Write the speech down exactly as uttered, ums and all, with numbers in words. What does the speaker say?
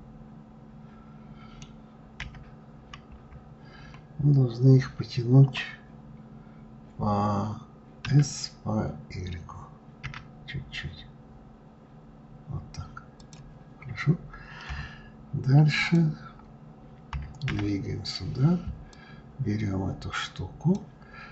Мы должны их потянуть по S, по Y. Чуть-чуть. Вот так. Хорошо. Дальше двигаем сюда. Берем эту штуку.